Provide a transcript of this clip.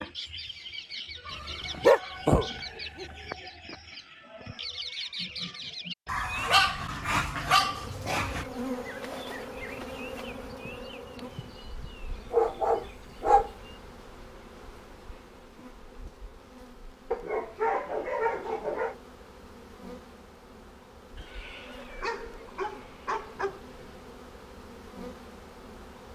(no speech)